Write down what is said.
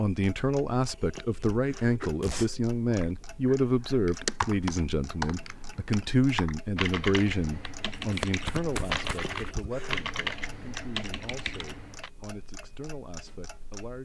On the internal aspect of the right ankle of this young man, you would have observed, ladies and gentlemen, a contusion and an abrasion. On the internal aspect of the left ankle, contusion also. On its external aspect, a large